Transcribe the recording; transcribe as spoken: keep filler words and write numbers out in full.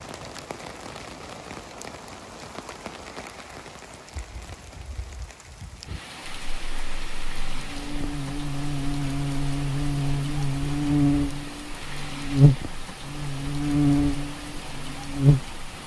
(no speech)